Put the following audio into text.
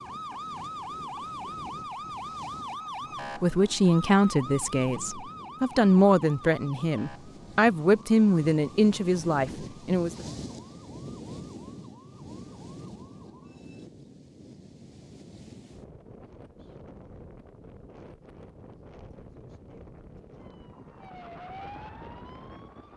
with which he encountered this gaze. I've done more than threaten him. I've whipped him within an inch of his life, and it was